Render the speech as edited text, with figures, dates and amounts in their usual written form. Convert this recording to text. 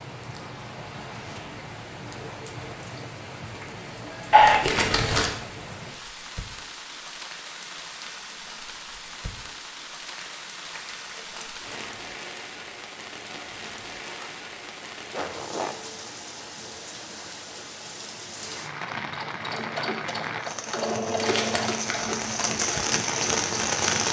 (no speech)